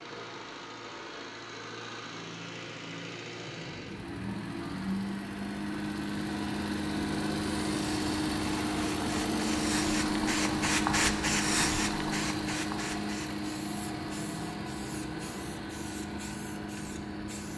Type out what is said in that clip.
(no speech)